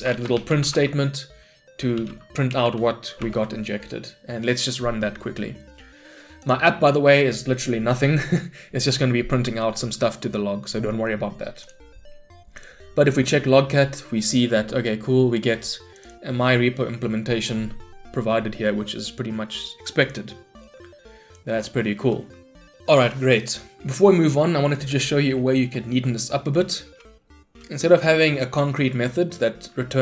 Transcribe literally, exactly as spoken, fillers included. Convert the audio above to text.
add a little print statement to print out what we got injected. And let's just run that quickly. My app, by the way, is literally nothing. It's just going to be printing out some stuff to the log, so don't worry about that. But if we check logcat, we see that, okay, cool, we get a myrepo implementation provided here, which is pretty much expected. That's pretty cool. Alright, great. Before we move on, I wanted to just show you where you can neaten this up a bit. Instead of having a concrete method that returns